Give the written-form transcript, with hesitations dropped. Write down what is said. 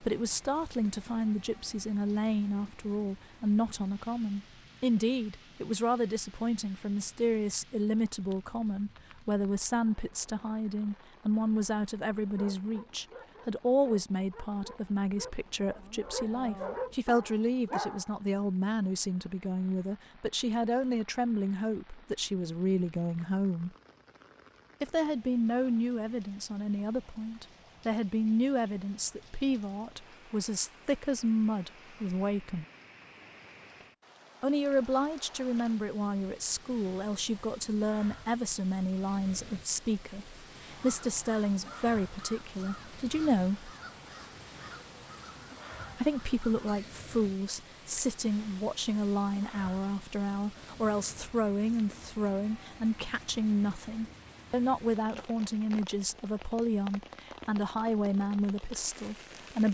but it was startling to find the gypsies in a lane after all, and not on a common. Indeed, it was rather disappointing for a mysterious, illimitable common, where there were sandpits to hide in, and one was out of everybody's reach, had always made part of Maggie's picture of gypsy life. She felt relieved that it was not the old man who seemed to be going with her, but she had only a trembling hope that she was really going home. If there had been no new evidence on any other point, there had been new evidence that Pivart was as thick as mud with Wakem. Only you're obliged to remember it while you're at school, else you've got to learn ever so many lines of speaker. Mr. Stelling's very particular. Did you know? I think people look like fools, sitting watching a line hour after hour, or else throwing and catching nothing. Though not without haunting images of Apollyon, and a highwayman with a pistol, and a